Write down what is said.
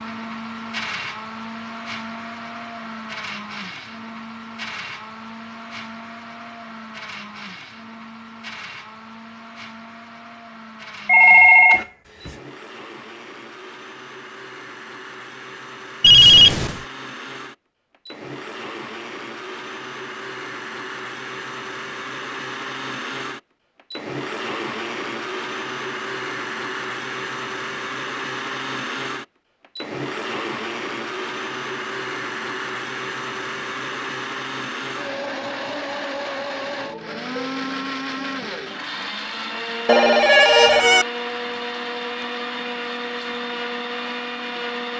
(no speech)